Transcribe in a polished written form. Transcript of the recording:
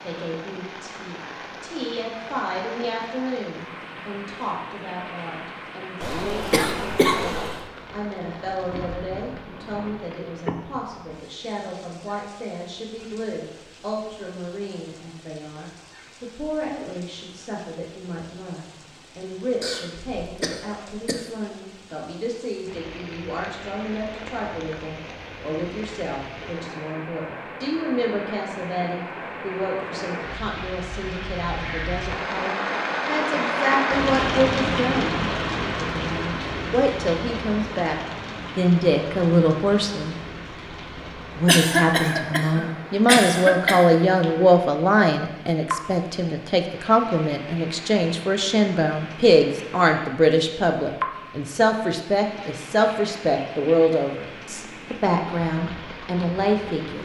They gave me tea at 5 in the afternoon and talked about art and I met a fellow the other day who told me that it was impossible that shadows on white sand should be blue, ultramarine as they are. The poor at least should suffer that he might learn, and rich should take his output of his learning. Don't be deceived if you aren't strong enough to trifle with them, or with yourself, which is more important. Do you remember Cassavetti, who worked for some continental syndicate out of the desert colony? That's exactly what Dick has done. Wait till he comes back. Then Dick, a little hoarsely, what has happened to Mama? You might as well call a young wolf a lion and expect him to take the compliment in exchange for a shin bone. Pigs aren't the British public, and self-respect is self-respect the world over. The background and a lay figure